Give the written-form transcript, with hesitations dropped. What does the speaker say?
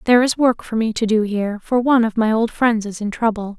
There is work for me to do here, for one of my old friends is in trouble.